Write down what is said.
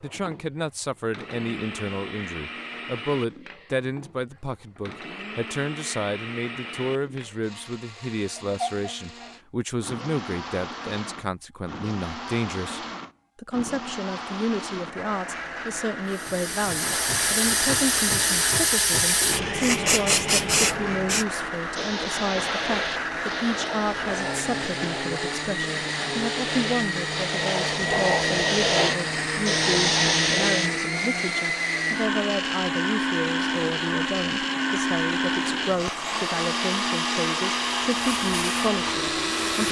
The trunk had not suffered any internal injury. A bullet, deadened by the pocketbook, had turned aside and made the tour of his ribs with a hideous laceration, which was of no great depth and consequently not dangerous. The conception of the unity of the arts is certainly of great value, but in the present condition of criticism, it seems to us that it would be more useful to emphasize the fact that each art has its separate method of expression. We have often wondered whether those who talk so glibly of Euphuism and Marianism in literature have ever read either Euphues or the Odeon to say that its growth, development, and phases should be duly chronicled, and